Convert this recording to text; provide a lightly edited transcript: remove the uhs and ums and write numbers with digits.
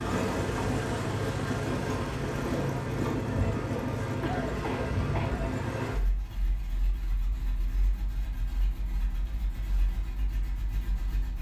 (no speech)